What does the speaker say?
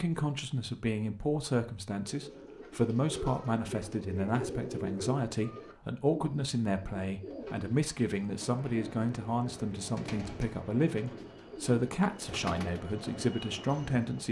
lacking consciousness of being in poor circumstances, for the most part manifested in an aspect of anxiety, an awkwardness in their play, and a misgiving that somebody is going to harness them to something to pick up a living, so the cats of shy neighbourhoods exhibit a strong tendency